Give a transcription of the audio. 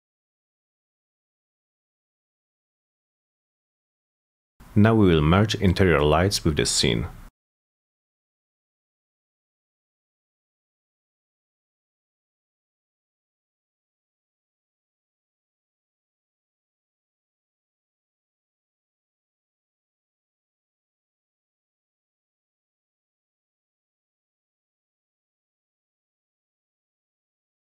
Now we will merge interior lights with the scene.